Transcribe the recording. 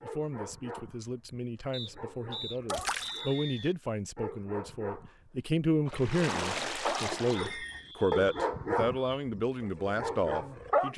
performed this speech with his lips many times before he could utter it. But when he did find spoken words for it, they came to him coherently, or slowly. Corbett, without allowing the building to blast off, he